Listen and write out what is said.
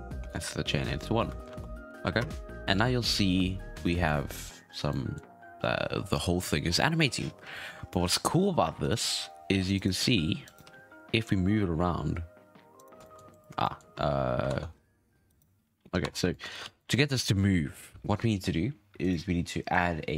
That's the chain 81. Okay, and now you'll see we have some the whole thing is animating. But what's cool about this is you can see if we move it around. Okay, so to get this to move, what we need to do is we need to add a